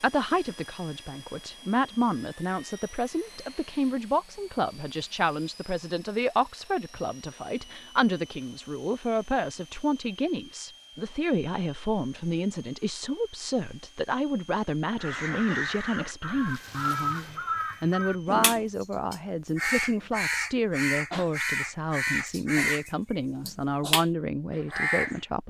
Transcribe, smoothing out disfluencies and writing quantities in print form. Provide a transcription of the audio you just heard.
At the height of the college banquet, Matt Monmouth announced that the president of the Cambridge Boxing Club had just challenged the president of the Oxford Club to fight, under the King's rule, for a purse of 20 guineas. The theory I have formed from the incident is so absurd that I would rather matters remained as yet unexplained on the highway, and then would rise over our heads in flitting flocks, steering their course to the south and seemingly accompanying us on our wandering way to the great metropolis.